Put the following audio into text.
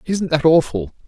Isn't that awful?